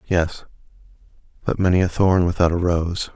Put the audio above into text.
Yes, but many a thorn without a rose.